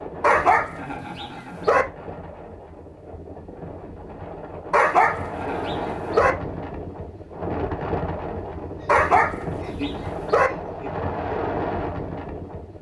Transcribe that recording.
(no speech)